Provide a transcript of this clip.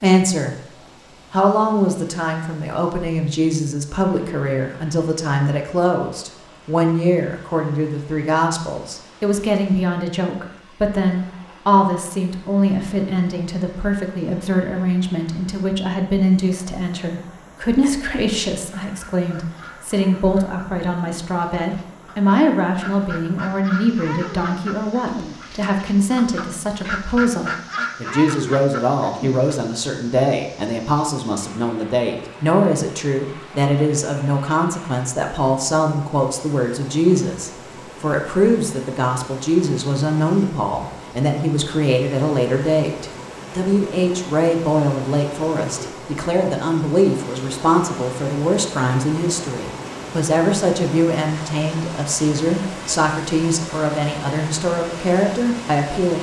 Answer: how long was the time from the opening of Jesus' public career until the time that it closed? 1 year, according to the 3 Gospels. It was getting beyond a joke. But then, all this seemed only a fit ending to the perfectly absurd arrangement into which I had been induced to enter. "Goodness gracious!" I exclaimed, sitting bolt upright on my straw bed. "Am I a rational being or an inebriated donkey or what, to have consented to such a proposal?" If Jesus rose at all, he rose on a certain day, and the apostles must have known the date. Nor is it true that it is of no consequence that Paul seldom quotes the words of Jesus, for it proves that the gospel Jesus was unknown to Paul, and that he was created at a later date. W.H. Ray Boyle of Lake Forest declared that unbelief was responsible for the worst crimes in history. Was ever such a view entertained of Caesar, Socrates, or of any other historical character? I appeal